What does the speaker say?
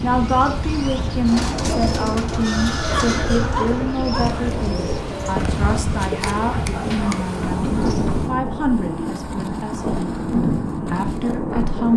Now God be with him, said our King, should it really no better thing. I trust I have in my realm 500 as good as him. After at home